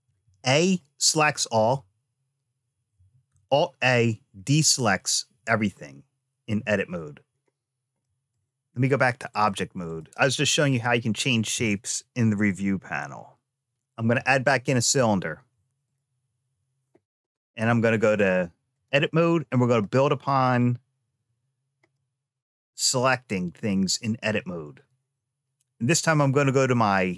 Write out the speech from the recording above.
A selects all. Alt-A deselects everything in edit mode. Let me go back to object mode. I was just showing you how you can change shapes in the review panel. I'm going to add back in a cylinder. And I'm going to go to edit mode, and we're going to build upon selecting things in edit mode. And this time I'm going to go to my